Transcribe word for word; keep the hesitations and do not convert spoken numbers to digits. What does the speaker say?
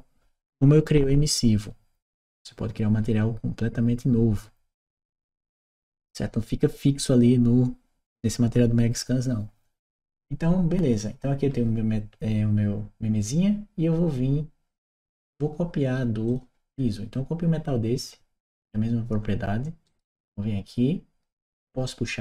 Como eu criei o emissivo. Você pode criar um material completamente novo. Certo? Não fica fixo ali no, nesse material do Megascans, não. Então, beleza. Então aqui eu tenho o meu, é, o meu memezinha e eu vou vir, vou copiar do piso. Então eu copio um metal desse, a mesma propriedade. Vou vir aqui, posso puxar